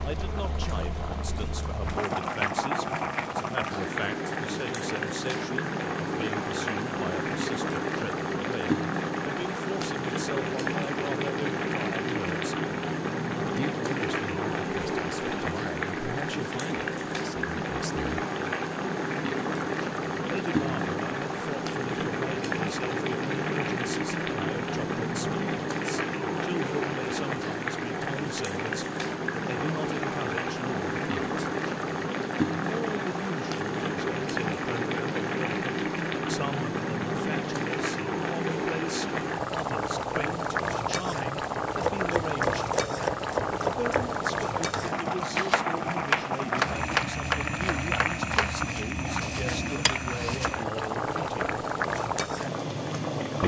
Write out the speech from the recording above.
I did not chide Constance for her morbid fancies. As a matter of fact, the certain sensation of being pursued by a persistent, dreadful red had been forcing itself on my rather over-tired nerves. "Dear Oldest would like a place to be swept alive, and perhaps you'll find it," said Nicholas then. Lady Barbara had thoughtfully provided herself with an emergency supply of chocolates and peanuts. Children may sometimes be tongue savers, but they do not encourage long tongues. All the usual items in a programme of welcome, some of them fatuous and commonplace, others quaint and charming, had been arranged. But the Burgomaster hoped that the resourceful English lady might have something new and fanciful to suggest in the way of loyal greeting.